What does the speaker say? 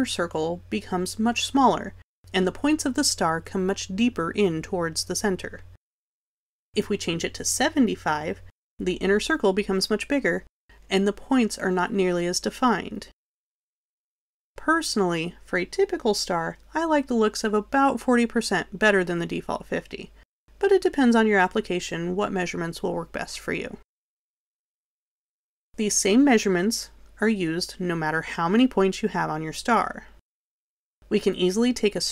circle becomes much smaller, and the points of the star come much deeper in towards the center. If we change it to 75, the inner circle becomes much bigger, and the points are not nearly as defined. Personally, for a typical star, I like the looks of about 40% better than the default 50, but it depends on your application what measurements will work best for you. These same measurements are used no matter how many points you have on your star. We can easily take a